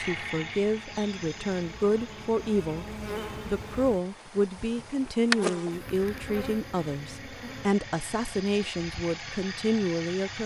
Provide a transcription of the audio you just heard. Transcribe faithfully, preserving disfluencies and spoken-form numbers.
to forgive and return good for evil, the cruel would be continually ill-treating others, and assassinations would continually occur.